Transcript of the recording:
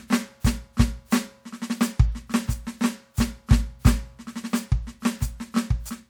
(no speech)